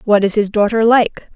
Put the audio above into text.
What is his daughter like?